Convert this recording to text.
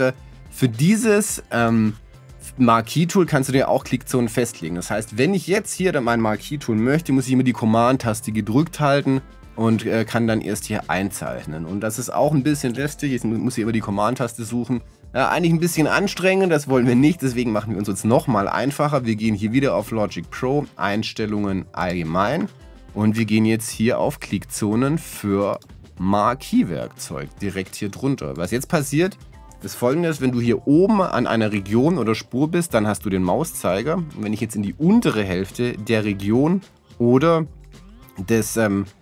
Für dieses Marquee-Tool kannst du dir auch Klickzonen festlegen. Das heißt, wenn ich jetzt hier dann mein Marquee-Tool möchte, muss ich immer die Command-Taste gedrückt halten und kann dann erst hier einzeichnen. Und das ist auch ein bisschen lästig. Jetzt muss ich immer die Command-Taste suchen. Ja, eigentlich ein bisschen anstrengend, das wollen wir nicht, deswegen machen wir uns jetzt nochmal einfacher. Wir gehen hier wieder auf Logic Pro, Einstellungen allgemein und wir gehen jetzt hier auf Klickzonen für Marquee-Werkzeug, direkt hier drunter. Was jetzt passiert, ist Folgendes: Wenn du hier oben an einer Region oder Spur bist, dann hast du den Mauszeiger. Und wenn ich jetzt in die untere Hälfte der Region oder des